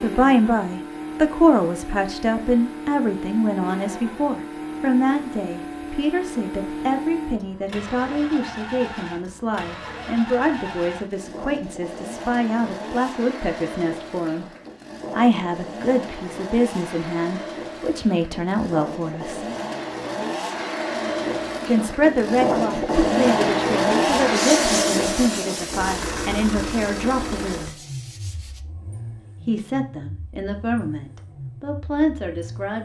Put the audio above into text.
But by and by, the quarrel was patched up and everything went on as before. From that day, Peter saved up every penny that his daughter usually gave him on the sly, and bribed the boys of his acquaintances to spy out a black woodpecker's nest for him. I have a good piece of business in hand, which may turn out well for us. Then spread the red cloth quickly under the tree so that the woodpecker may think it is a fire, and in her terror drop the lilies. He set them in the firmament. The plants are described